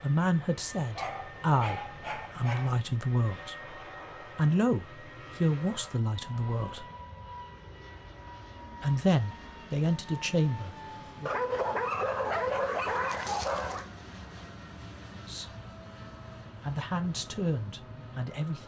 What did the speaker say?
The man had said, "I am the light of the world," and lo, here was the light of the world. And then they entered a chamber and the hands turned and everything